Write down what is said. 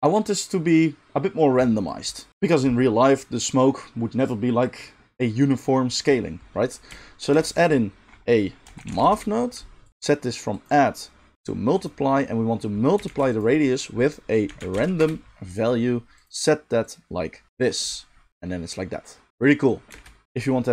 I want this to be a bit more randomized, because in real life the smoke would never be like a uniform scaling, right? So let's add in a math node, set this from add to multiply, and we want to multiply the radius with a random value, set that like this, and then it's like that. Really cool. If you want to